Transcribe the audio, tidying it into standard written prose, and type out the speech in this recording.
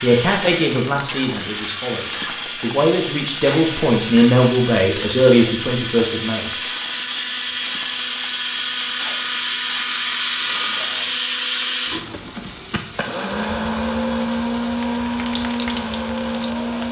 The account they give of last season is as follows. The whalers reached Devil's Point near Melville Bay as early as the 21st of May.